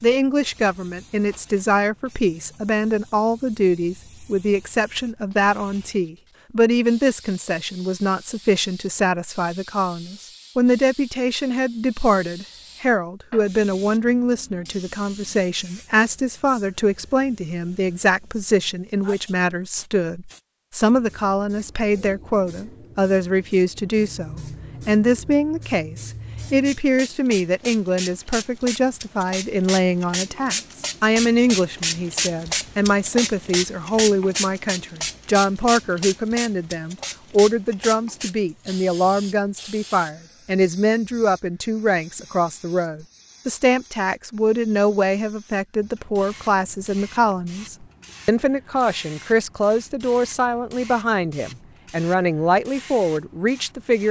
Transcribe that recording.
The English government, in its desire for peace, abandoned all the duties with the exception of that on tea, but even this concession was not sufficient to satisfy the colonists. When the deputation had departed, Harold, who had been a wondering listener to the conversation, asked his father to explain to him the exact position in which matters stood. Some of the colonists paid their quota, others refused to do so, and this being the case, it appears to me that England is perfectly justified in laying on a tax. I am an Englishman, he said, and my sympathies are wholly with my country. John Parker, who commanded them, ordered the drums to beat and the alarm guns to be fired, and his men drew up in 2 ranks across the road. The stamp tax would in no way have affected the poorer classes in the colonies. With infinite caution, Chris closed the door silently behind him, and running lightly forward, reached the figure